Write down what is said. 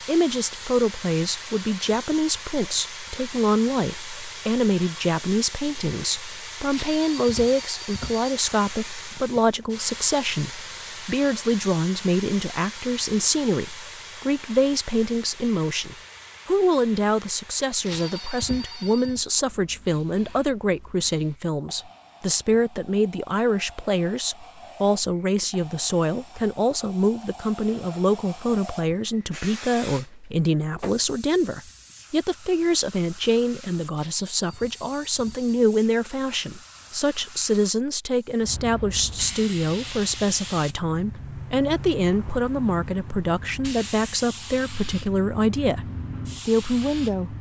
Imagist photoplays would be Japanese prints taking on life, animated Japanese paintings, Pompeian mosaics in kaleidoscopic but logical succession, Beardsley drawings made into actors and scenery, Greek vase paintings in motion. Who will endow the successors of the present woman's suffrage film and other great crusading films? The spirit that made the Irish players, also racy of the soil, can also move the company of local photoplayers in Topeka or Indianapolis or Denver. Yet the figures of Aunt Jane and the goddess of suffrage are something new in their fashion. Such citizens take an established studio for a specified time, and at the end put on the market a production that backs up their particular idea. The Open Window,